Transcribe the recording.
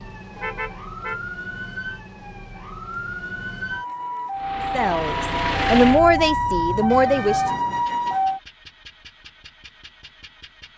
Selves. And the more they see, the more they wish to